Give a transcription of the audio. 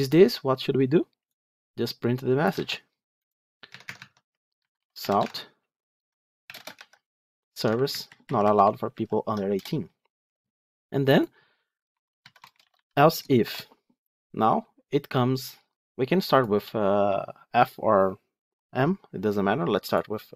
this, what should we do? Just print the message. Salt service not allowed for people under 18. And then else if. Now it comes, we can start with F or M, it doesn't matter. Let's start with